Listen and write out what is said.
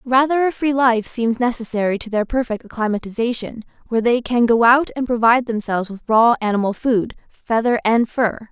Rather, a free life seems necessary to their perfect acclimatization, where they can go out and provide themselves with raw animal food, feather and fur.